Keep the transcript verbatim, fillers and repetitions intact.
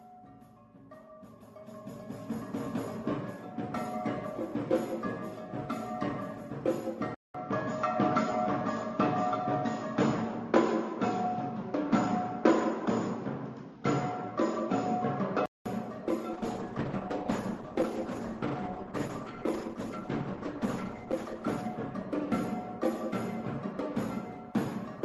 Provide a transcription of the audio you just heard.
(no speech)